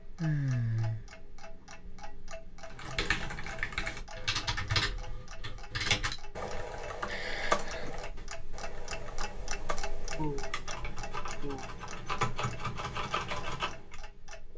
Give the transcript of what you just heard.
Hmm.